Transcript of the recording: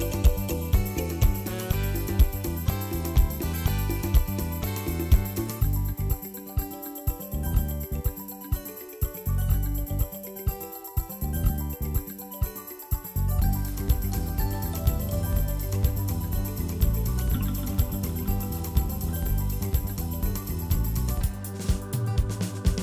(no speech)